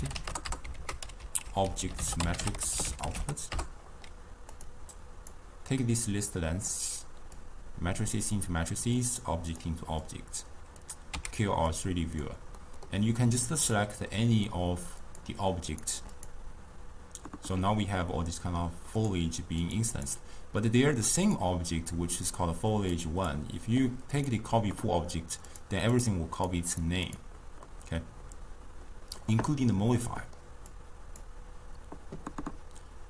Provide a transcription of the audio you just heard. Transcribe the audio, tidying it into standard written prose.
object matrix output. Take this list length, matrices into matrices, object into object. Kill our 3D viewer, and you can just select any of the object. So now we have all this kind of foliage being instanced, but they are the same object, which is called foliage 1. If you take the copy full object, then everything will copy its name, okay, including the modifier.